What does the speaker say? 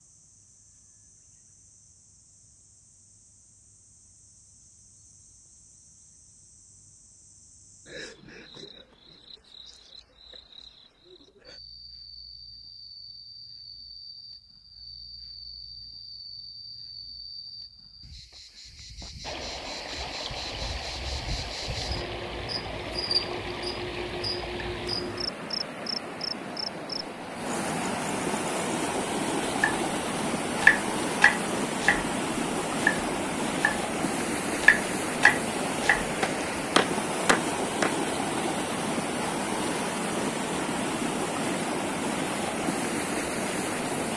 (no speech)